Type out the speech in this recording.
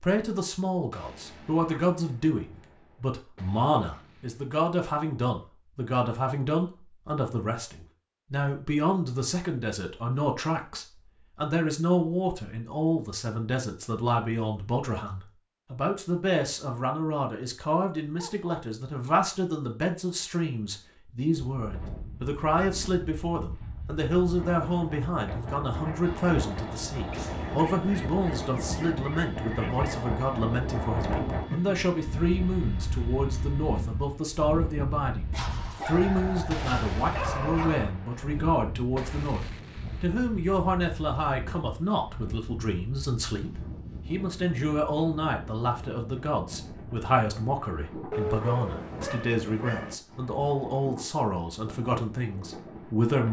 Pray to the small gods, who are the gods of doing. But Mana is the god of having done, the god of having done, and of the resting. Now beyond the second desert are no tracks, and there is no water in all the 7 deserts that lie beyond Bodrahan. About the base of Ranarada is carved in mystic letters that are vaster than the beds of streams these words, with the cry of Slid before them, and the hills of their home behind have gone 100,000 to the sea, over whose bones doth Slid lament with the voice of a god lamenting for his people. And there shall be 3 moons towards the north above the star of the Abiding, 3 moons that neither wax nor wane, but regard towards the north. To whom Yoharneth Lahai cometh not with little dreams and sleep, he must endure all night the laughter of the gods, with highest mockery in Pagana, as to days' regrets, and all old sorrows and forgotten things. Whither